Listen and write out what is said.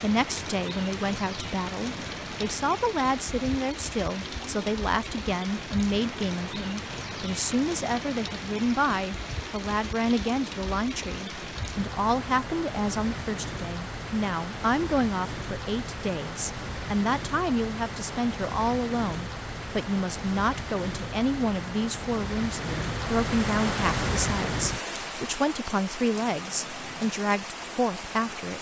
The next day when they went out to battle, they saw the lad sitting there still, so they laughed again and made game of him. But as soon as ever they had ridden by, the lad ran again to the lime tree, and all happened as on the first day. "Now I'm going off for 8 days, and that time you'll have to spend here all alone, but you must not go into any one of these 4 rooms here," broken down half besides, which went upon 3 legs, and dragged forth after it.